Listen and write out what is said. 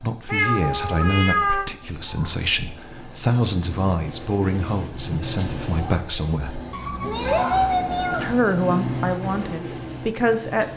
Not for years had I known that particular sensation, thousands of eyes boring holes in the centre of my back somewhere. Her who I wanted, because at